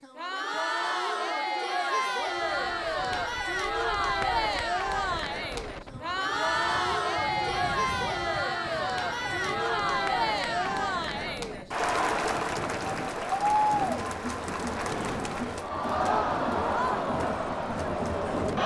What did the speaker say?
(no speech)